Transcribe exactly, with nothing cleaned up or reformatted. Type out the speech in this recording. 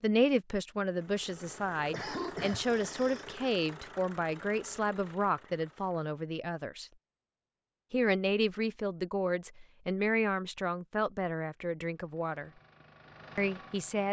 The native pushed one of the bushes aside and showed a sort of cave formed by a great slab of rock that had fallen over the others. Here a native refilled the gourds, and Mary Armstrong felt better after a drink of water. "Mary," he said,